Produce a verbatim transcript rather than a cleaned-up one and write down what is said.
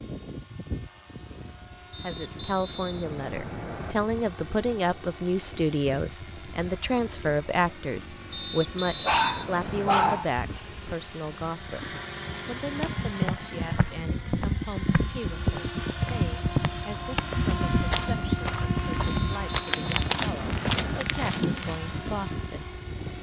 has its California letter, telling of the putting up of new studios and the transfer of actors, with much slap you on the back personal gossip. When they left the mill, she asked Annie to come home to tea with her, saying, as if from a perception of her dislike for the young fellow, that Jack was going to Boston.